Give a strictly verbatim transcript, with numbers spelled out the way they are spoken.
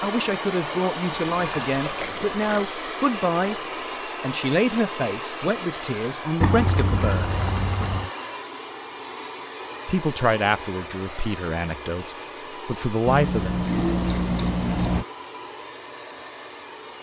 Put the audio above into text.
I wish I could have brought you to life again, but now, goodbye." And she laid her face, wet with tears, on the breast of the bird. People tried afterward to repeat her anecdotes, but for the life of them,